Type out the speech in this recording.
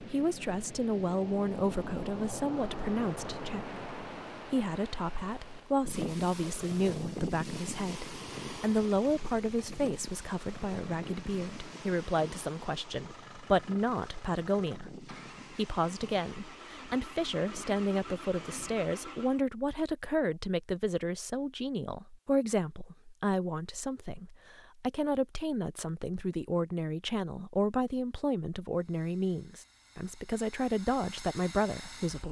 He was dressed in a well-worn overcoat of a somewhat pronounced check. He had a top hat, glossy and obviously new, at the back of his head, and the lower part of his face was covered by a ragged beard. He replied to some question, but not Patagonia. He paused again, and Fisher, standing at the foot of the stairs, wondered what had occurred to make the visitors so genial. For example, I want something. I cannot obtain that something through the ordinary channel, or by the employment of ordinary means. That's because I try to dodge that my brother, who's a